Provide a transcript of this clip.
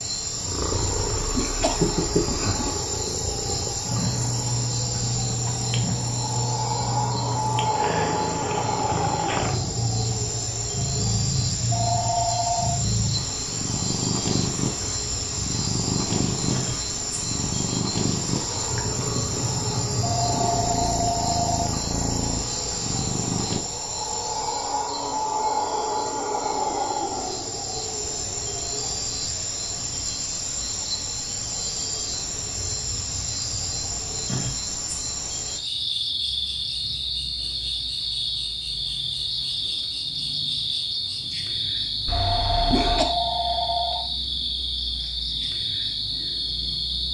(no speech)